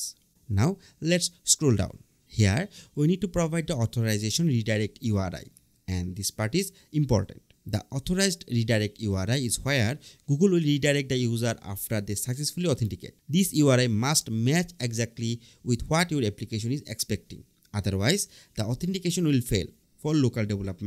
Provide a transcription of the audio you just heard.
Now let's scroll down. Here we need to provide the authorization redirect URI, and this part is important. The authorized redirect URI is where Google will redirect the user after they successfully authenticate. This URI must match exactly with what your application is expecting. Otherwise, the authentication will fail. For local development